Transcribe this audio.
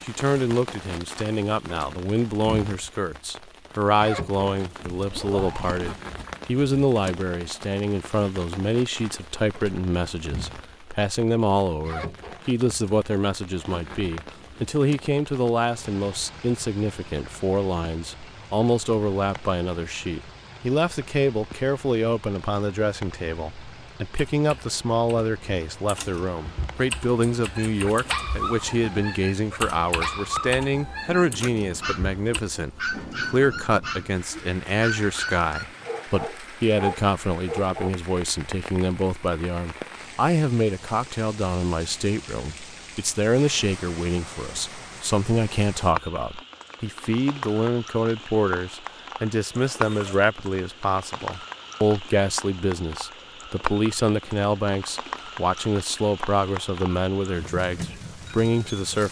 She turned and looked at him, standing up now, the wind blowing her skirts, her eyes glowing, her lips a little parted. He was in the library, standing in front of those many sheets of typewritten messages, passing them all over, heedless of what their messages might be, until he came to the last and most insignificant 4 lines, almost overlapped by another sheet. He left the cable carefully open upon the dressing table, and picking up the small leather case, left the room. Great buildings of New York, at which he had been gazing for hours, were standing heterogeneous but magnificent, clear-cut against an azure sky. But, he added confidently, dropping his voice and taking them both by the arm, I have made a cocktail down in my stateroom. It's there in the shaker waiting for us. Something I can't talk about. He feed the linen-coated porters and dismissed them as rapidly as possible. Old ghastly business. The police on the canal banks, watching the slow progress of the men with their drags, bringing to the surface